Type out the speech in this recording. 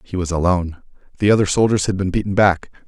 He was alone. The other soldiers had been beaten back,